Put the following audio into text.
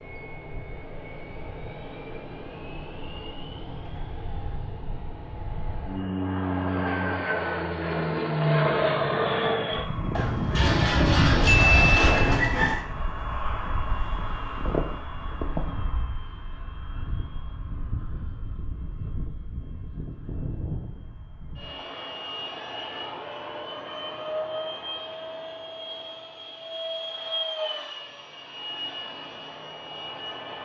(no speech)